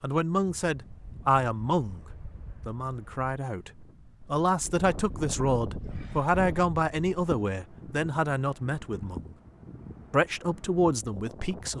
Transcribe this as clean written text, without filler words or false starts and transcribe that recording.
And when Mung said, "I am Mung," the man cried out, "Alas that I took this road, for had I gone by any other way, then had I not met with Mung." Stretched up towards them with peaks of